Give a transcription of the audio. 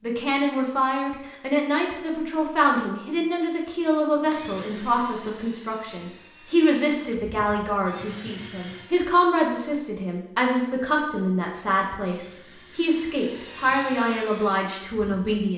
The cannon were fired, and at night the patrol found him hidden under the keel of a vessel in process of construction. He resisted the galley guards who seized him. His comrades assisted him, as is the custom in that sad place. He escaped, highly I am obliged to an obedient